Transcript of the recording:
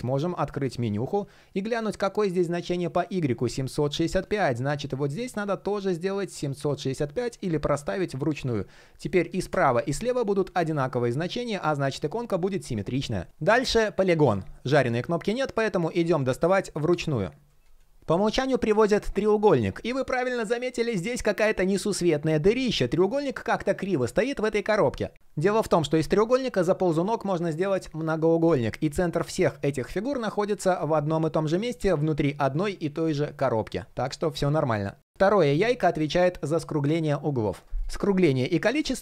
Можем открыть менюху и глянуть, какое здесь значение по Y, 765. Значит, вот здесь надо тоже сделать 765 или проставить вручную. Теперь и справа, и слева будут одинаковые значения, а значит, иконка будет симметричная. Дальше полигон. Жареной кнопки нет, поэтому идем доставать вручную. По умолчанию приводят треугольник, и вы правильно заметили, здесь какая-то несусветная дырища. Треугольник как-то криво стоит в этой коробке. Дело в том, что из треугольника за ползунок можно сделать многоугольник, и центр всех этих фигур находится в одном и том же месте внутри одной и той же коробки. Так что все нормально. Второе яйко отвечает за скругление углов. Скругление и количество